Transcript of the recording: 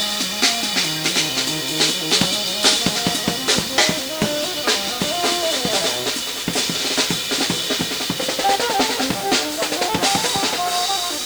(no speech)